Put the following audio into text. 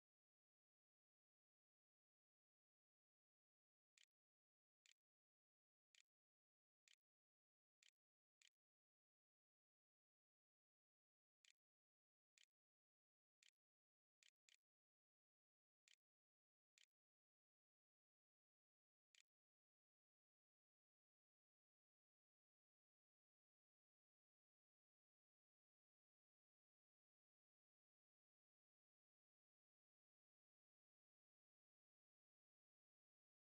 (no speech)